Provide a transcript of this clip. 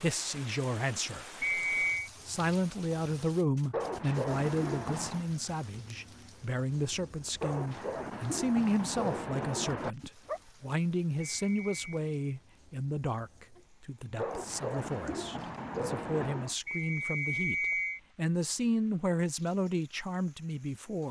This is your answer." Silently out of the room then glided the glistening savage, bearing the serpent skin, and seeming himself like a serpent, winding his sinuous way in the dark to the depths of the forest, to afford him a screen from the heat, and the scene where his melody charmed me before